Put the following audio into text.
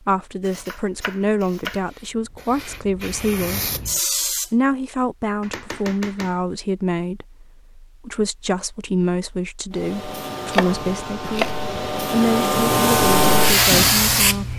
After this, the prince could no longer doubt that she was quite as clever as he was, and now he felt bound to perform the vow that he had made, which was just what he most wished to do, try as best they could, and they would take the liberty of breaking his vow.